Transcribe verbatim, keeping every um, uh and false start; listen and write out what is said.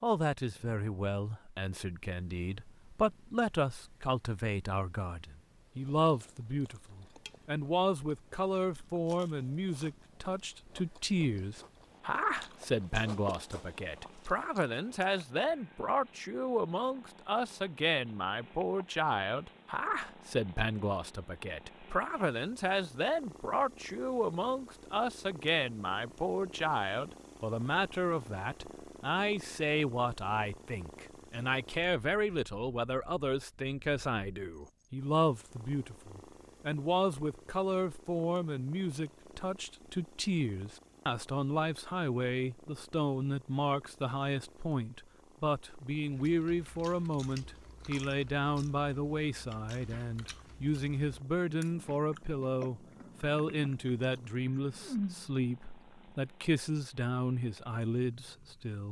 "All that is very well," answered Candide, "but let us cultivate our garden." He loved the beautiful, and was with color, form, and music touched to tears. "Ha!" said Pangloss to Paquette, "Providence has then brought you amongst us again, my poor child." "Ha!" said Pangloss to Paquette, "Providence has then brought you amongst us again, my poor child." For the matter of that, I say what I think, and I care very little whether others think as I do. He loved the beautiful, and was with color, form, and music touched to tears. Passed on life's highway the stone that marks the highest point, but being weary for a moment, he lay down by the wayside, and, using his burden for a pillow, fell into that dreamless sleep that kisses down his eyelids still.